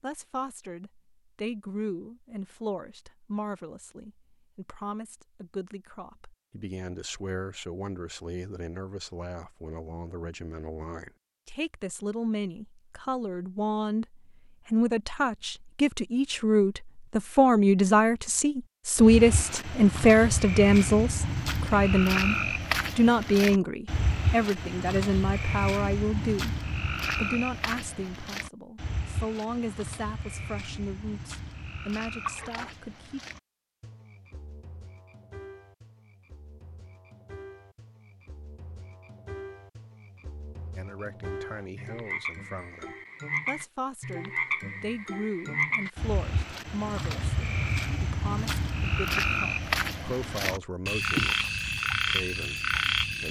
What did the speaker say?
Thus fostered, they grew and flourished marvelously and promised a goodly crop. He began to swear so wondrously that a nervous laugh went along the regimental line. Take this little many-colored wand, and with a touch give to each root the form you desire to see. Sweetest and fairest of damsels, cried the gnome, do not be angry. Everything that is in my power I will do. But do not ask the impossible. So long as the sap was fresh in the roots, the magic staff could keep and erecting tiny hills in front of them. Thus fostered, they grew and flourished marvelously and promised a goodly crop. Profiles were motionless, shaven,